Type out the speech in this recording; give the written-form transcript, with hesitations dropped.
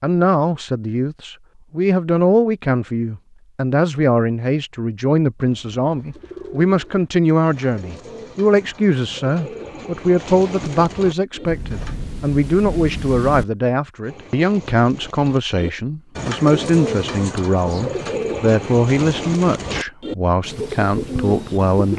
"And now," said the youths, "we have done all we can for you, and as we are in haste to rejoin the prince's army, we must continue our journey. You will excuse us, sir, but we are told that the battle is expected, and we do not wish to arrive the day after it." The young count's conversation was most interesting to Raoul, therefore he listened much, whilst the count talked well and